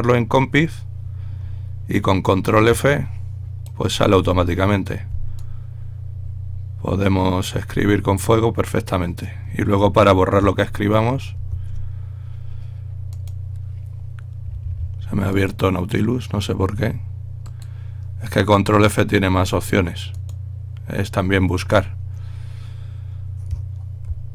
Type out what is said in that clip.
hacerlo en Compiz y con control F pues sale automáticamente. Podemos escribir con fuego perfectamente, y luego para borrar lo que escribamos, se me ha abierto Nautilus, no sé por qué. Es que control F tiene más opciones, es también buscar.